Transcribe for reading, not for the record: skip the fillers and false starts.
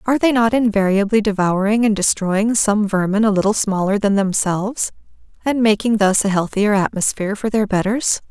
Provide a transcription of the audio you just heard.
Are they not invariably devouring and destroying some vermin a little smaller than themselves, and making thus a healthier atmosphere for their betters?